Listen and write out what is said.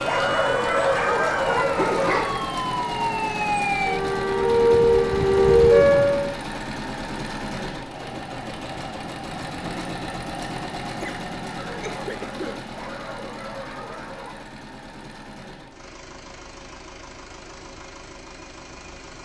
(no speech)